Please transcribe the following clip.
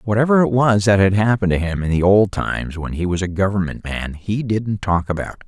Whatever it was that had happened to him in the old times when he was a government man, he didn't talk about.